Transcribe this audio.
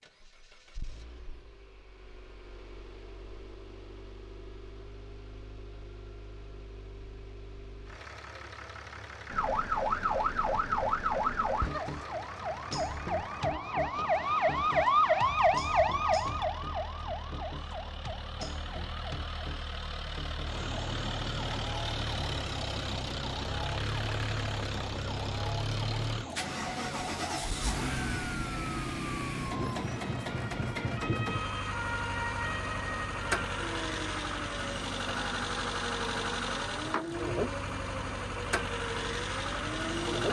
(no speech)